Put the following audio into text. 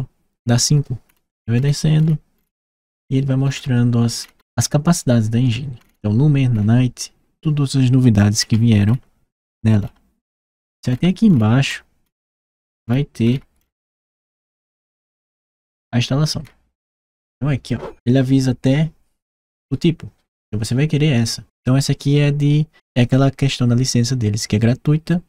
dá 5. Vai descendo e ele vai mostrando as capacidades da engine. Então, Lumen, Nanite, todas as novidades que vieram nela. Você vai ter aqui embaixo, vai ter a instalação. Então aqui, ó, ele avisa até o tipo. Então você vai querer essa. Então essa aqui é aquela questão da licença deles, que é gratuita.